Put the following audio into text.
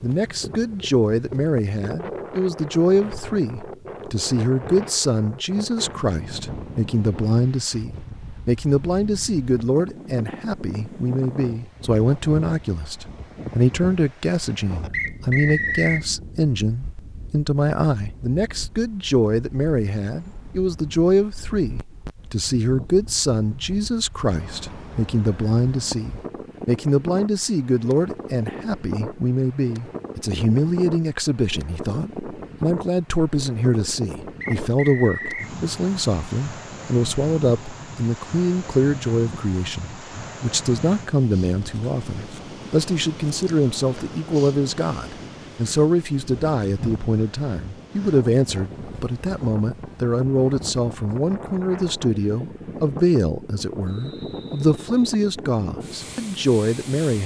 The next good joy that Mary had, it was the joy of 3, to see her good Son, Jesus Christ, making the blind to see. Making the blind to see, good Lord, and happy we may be. So I went to an oculist, and he turned a gas engine, into my eye. The next good joy that Mary had, it was the joy of 3, to see her good Son, Jesus Christ, making the blind to see. Making the blind to see, good Lord, and happy we may be. It's a humiliating exhibition, he thought, and I'm glad Torp isn't here to see. He fell to work, whistling softly, and was swallowed up in the clean, clear joy of creation, which does not come to man too often, lest he should consider himself the equal of his God, and so refuse to die at the appointed time. He would have answered, but at that moment there unrolled itself from one corner of the studio a veil, as it were, of the flimsiest gauze. The joy that Mary